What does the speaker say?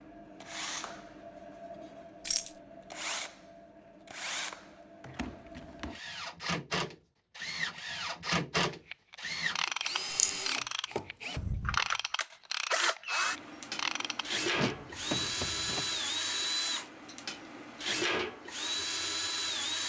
(no speech)